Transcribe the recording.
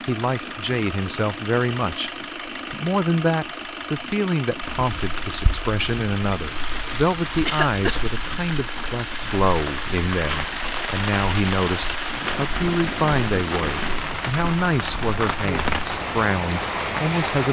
He liked Jade himself very much. More than that, the feeling that prompted this expression in another, velvety eyes with a kind of black glow in them. And now he noticed how purely fine they were, and how nice were her hands, brown, almost as